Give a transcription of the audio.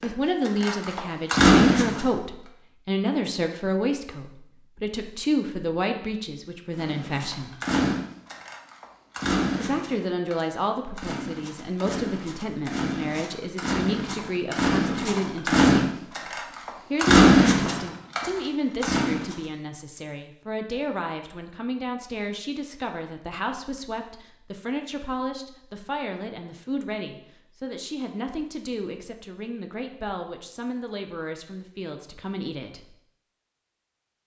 With one of the leaves of the cabbage they made her a coat, and another served for a waistcoat, but it took two for the white breeches which were then in fashion. The factor that underlies all the perplexities and most of the contentment of marriage is its unique degree of concentrated intimacy. Here the insisted even this grew to be unnecessary, for a day arrived when, coming downstairs, she discovered that the house was swept, the furniture polished, the fire lit, and the food ready, so that she had nothing to do except to ring the great bell which summoned the labourers from the fields to come and eat it.